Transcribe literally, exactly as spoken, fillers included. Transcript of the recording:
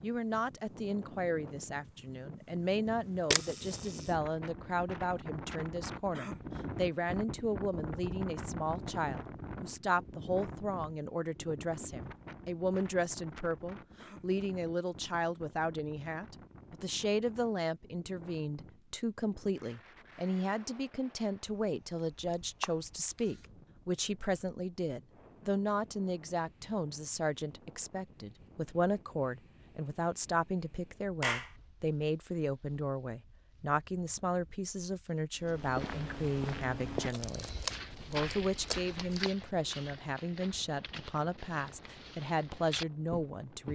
You were not at the inquiry this afternoon, and may not know that just as Bella and the crowd about him turned this corner, they ran into a woman leading a small child, who stopped the whole throng in order to address him. A woman dressed in purple, leading a little child without any hat. But the shade of the lamp intervened too completely, and he had to be content to wait till the judge chose to speak, which he presently did, though not in the exact tones the sergeant expected. With one accord, and without stopping to pick their way, they made for the open doorway, knocking the smaller pieces of furniture about and creating havoc generally, both of which gave him the impression of having been shut upon a past that had pleasured no one to